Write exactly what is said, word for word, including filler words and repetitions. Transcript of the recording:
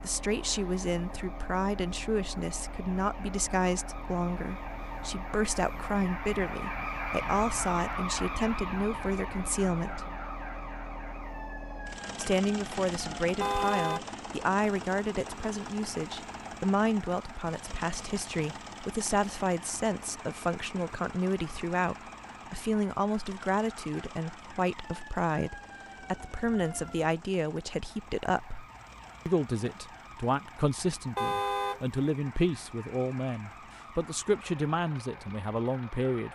The strait she was in through pride and shrewishness could not be disguised longer. She burst out crying bitterly. They all saw it, and she attempted no further concealment. Standing before this abraded pile, the eye regarded its present usage, the mind dwelt upon its past history, with a satisfied sense of functional continuity throughout, a feeling almost of gratitude and quite of pride, at the permanence of the idea which had heaped it up. Difficult is it to act consistently, and to live in peace with all men. But the scripture demands it, and we have a long period